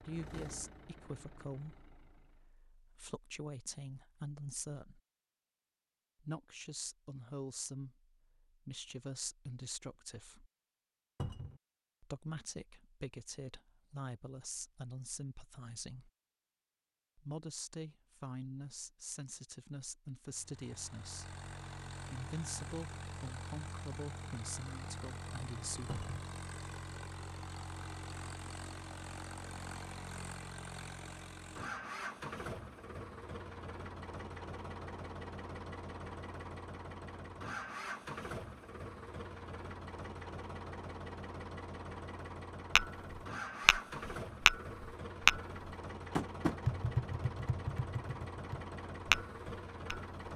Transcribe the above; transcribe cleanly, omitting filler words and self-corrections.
dubious, equivocal, fluctuating and uncertain, noxious, unwholesome, mischievous and destructive, dogmatic, bigoted, libellous and unsympathising, modesty, fineness, sensitiveness and fastidiousness, invincible, unconquerable, insurmountable and insuperable.